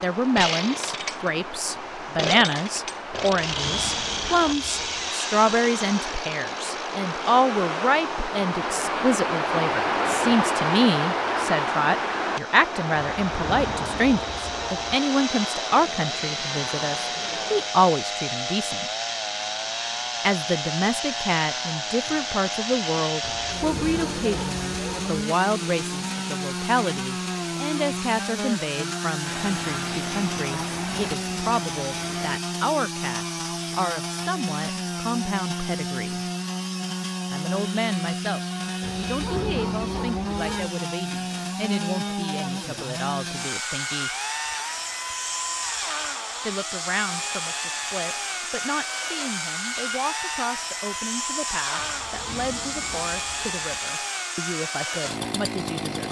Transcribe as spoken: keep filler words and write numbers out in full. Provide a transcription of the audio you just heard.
There were melons, grapes, bananas, oranges, plums, strawberries, and pears, and all were ripe and exquisitely flavored. "Seems to me," said Trot, "you're acting rather impolite to strangers. If anyone comes to our country to visit us, we always treat them decent." As the domestic cat in different parts of the world will breed occasionally with the wild races of the locality, and as cats are conveyed from country to country, it is probable that our cats are of somewhat compound pedigree. I'm an old man myself. If you don't behave, I'll spank you like I would a baby, and it won't be any trouble at all to do it, Pinky. They looked around for Mister Split, but not seeing him, they walked across the opening to the path that led through the forest to the river. "You if I could. What did you deserve?